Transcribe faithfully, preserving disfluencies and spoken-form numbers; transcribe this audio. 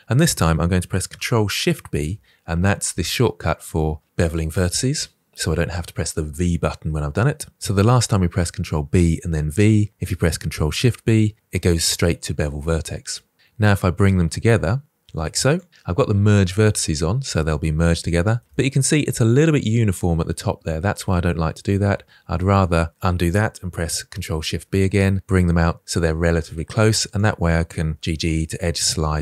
And this time I'm going to press Control Shift B, and that's the shortcut for beveling vertices, so I don't have to press the V button when I've done it. So the last time we press Control B and then V, if you press Control Shift B, it goes straight to bevel vertex. Now if I bring them together, like so, I've got the merge vertices on, so they'll be merged together. But you can see it's a little bit uniform at the top there. That's why I don't like to do that. I'd rather undo that and press Control Shift B again, bring them out so they're relatively close, and that way I can G G to edge slide